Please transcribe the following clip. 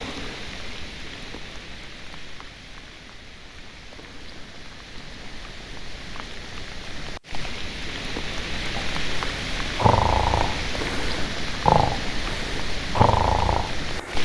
(no speech)